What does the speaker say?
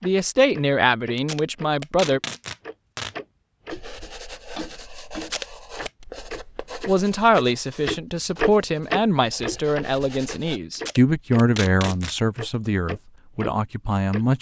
The estate near Aberdeen, which my brother was entirely sufficient to support him and my sister in elegance and ease. A cubic yard of air on the surface of the earth would occupy a much